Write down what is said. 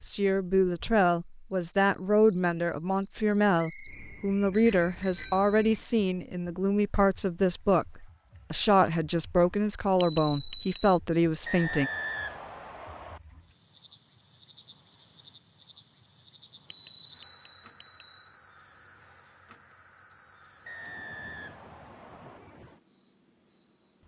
Sieur Boulatruelle was that road-mender of Montfermeil, whom the reader has already seen in the gloomy parts of this book. A shot had just broken his collarbone. He felt that he was fainting.